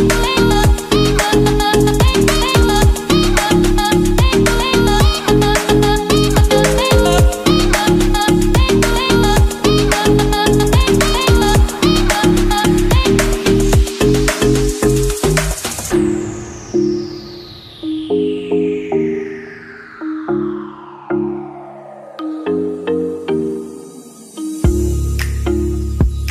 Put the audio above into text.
(no speech)